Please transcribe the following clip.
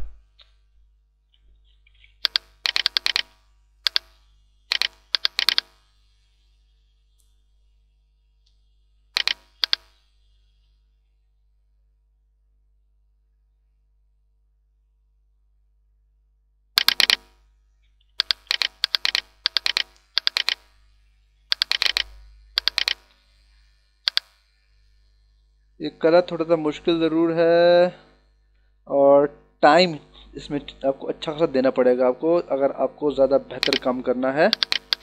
ये कलर थोड़ा सा मुश्किल ज़रूर है और टाइम इसमें आपको अच्छा खासा देना पड़ेगा आपको, अगर आपको ज़्यादा बेहतर काम करना है